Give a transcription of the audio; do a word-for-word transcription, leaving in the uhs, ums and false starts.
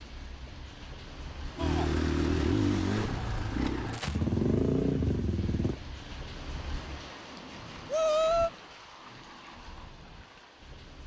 Mm.